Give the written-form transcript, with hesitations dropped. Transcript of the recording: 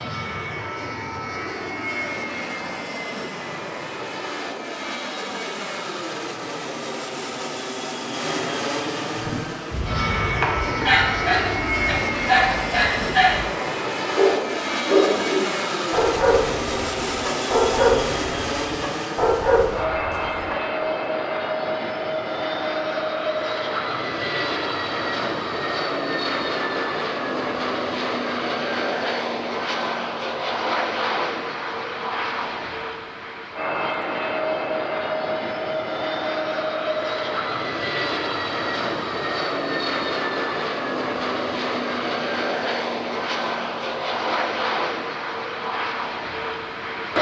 (no speech)